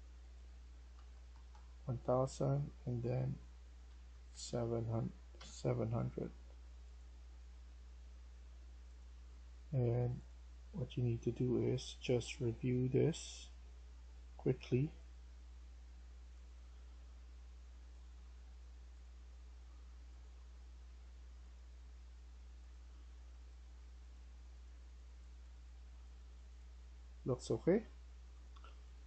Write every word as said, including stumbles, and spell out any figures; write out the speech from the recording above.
one thousand, and then seven hundred. And what you need to do is just review this quickly. Looks okay.